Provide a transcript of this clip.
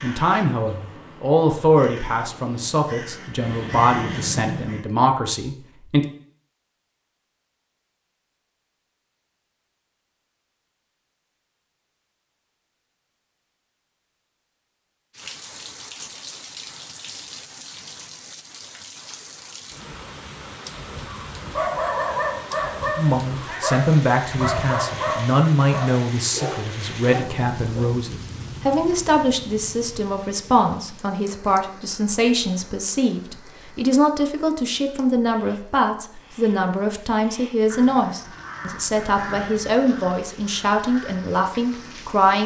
In time, however, all authority passed from the Soviets, the general body of the Senate and the democracy, Mother sent them back to his castle, that none might know the secret of his red cap and roses. Having established this system of response, on his part, to sensations perceived, it is not difficult to shift from the number of pats to the number of times he hears a noise, set up by his own voice in shouting and laughing, crying,